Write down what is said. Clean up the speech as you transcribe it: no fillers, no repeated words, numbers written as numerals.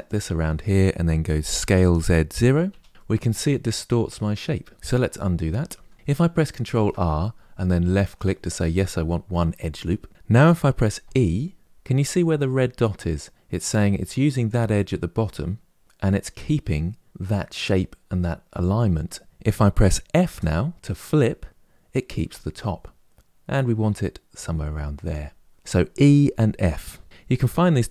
this around here and then go scale Z0, we can see it distorts my shape. So let's undo that. If I press Ctrl R and then left click to say yes, I want one edge loop. Now if I press E, can you see where the red dot is? It's saying it's using that edge at the bottom and it's keeping that shape and that alignment. If I press F now to flip, it keeps the top. And we want it somewhere around there. So E and F. You can find these